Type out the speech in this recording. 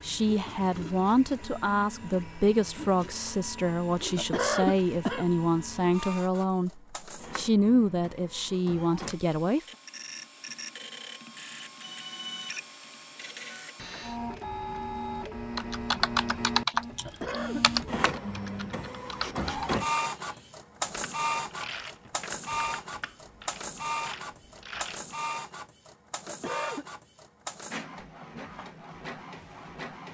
She had wanted to ask the biggest frog's sister what she should say if anyone sang to her alone. She knew that if she wanted to get away,